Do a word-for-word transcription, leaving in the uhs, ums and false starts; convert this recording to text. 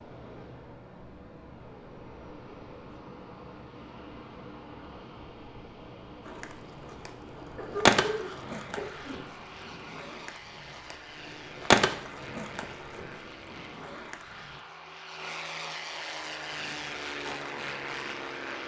(no speech)